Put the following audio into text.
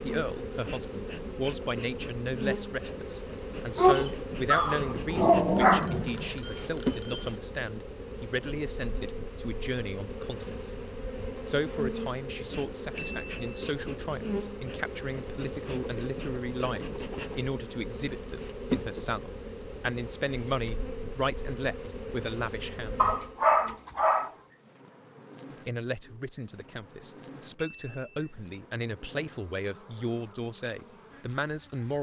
The Earl, her husband, was by nature no less restless, and so, without knowing the reason, which indeed she herself did not understand, he readily assented to a journey on the continent. So for a time she sought satisfaction in social triumphs, in capturing political and literary lions in order to exhibit them in her salon, and in spending money right and left with a lavish hand. In a letter written to the Countess, spoke to her openly and in a playful way of your D'Orsay, the manners and morals